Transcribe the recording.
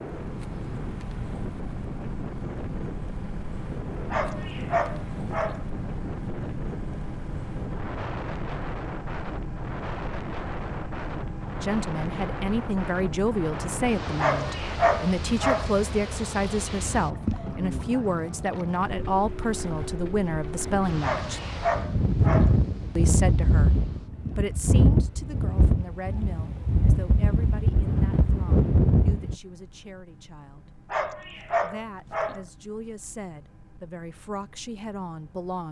Gentleman had anything very jovial to say at the moment, and the teacher closed the exercises herself in a few words that were not at all personal to the winner of the spelling match. Lee said to her, but it seemed to the girl from the Red Mill as though everybody in that throng knew that she was a charity child. That, as Julia said, the very frock she had on belonged